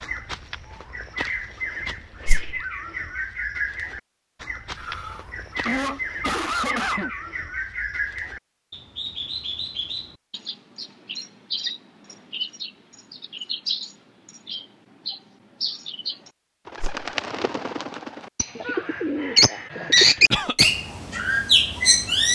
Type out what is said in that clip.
(no speech)